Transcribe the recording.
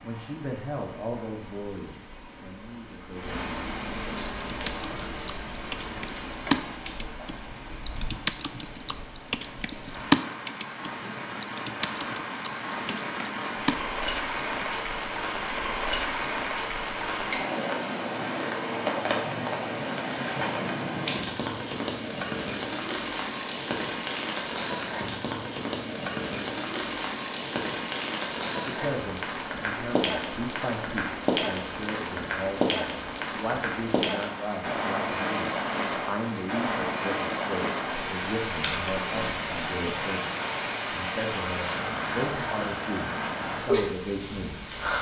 when she beheld all those glories. Those are the two. So the